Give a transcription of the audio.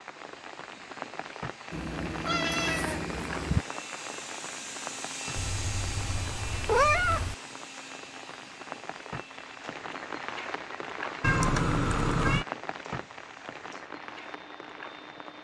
(no speech)